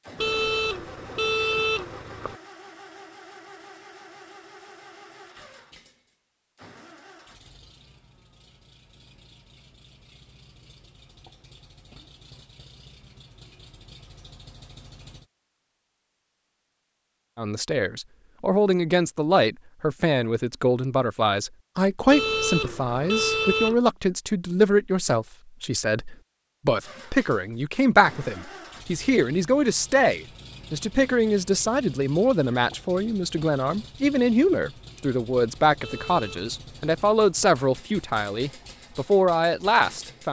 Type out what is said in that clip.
Down the stairs, or holding against the light her fan with its golden butterflies. "I quite sympathize with your reluctance to deliver it yourself," she said. "But, Pickering, you came back with him. He's here, and he's going to stay." "Mr. Pickering is decidedly more than a match for you, Mr. Glenarm, even in humor." Through the woods back of the cottages, and I followed several futilely, before I at last found